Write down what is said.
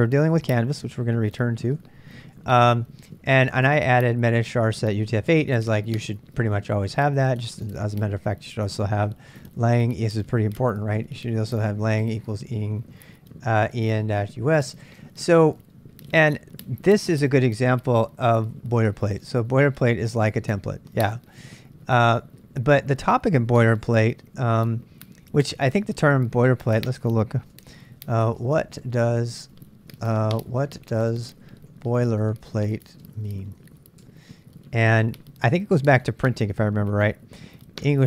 We're dealing with Canvas, which we're going to return to. And I added metachar set UTF-8 as like you should pretty much always have that. Just as a matter of fact, you should also have lang. This is pretty important, right? You should also have lang equals en-us. So, and this is a good example of boilerplate. So boilerplate is like a template, yeah. But the topic in boilerplate, which I think the term boilerplate, let's go look. What does boilerplate mean? And I think it goes back to printing, if I remember right. English